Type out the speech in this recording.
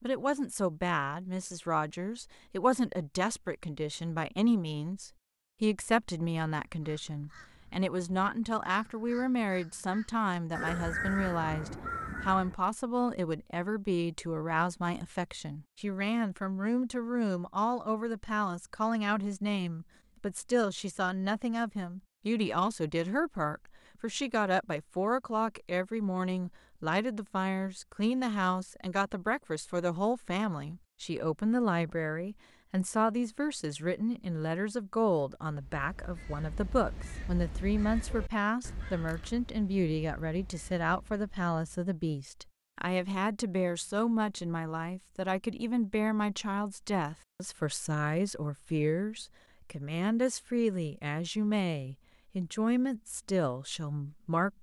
But it wasn't so bad, Mrs. Rogers. It wasn't a desperate condition by any means. He accepted me on that condition, and it was not until after we were married some time that my husband realized how impossible it would ever be to arouse my affection. She ran from room to room all over the palace, calling out his name, but still she saw nothing of him. Beauty also did her part, for she got up by 4 o'clock every morning, lighted the fires, cleaned the house, and got the breakfast for the whole family. She opened the library and saw these verses written in letters of gold on the back of one of the books. When the 3 months were past, the merchant and Beauty got ready to set out for the palace of the Beast. I have had to bear so much in my life that I could even bear my child's death. As for sighs or fears, command as freely as you may. Enjoyment still shall mark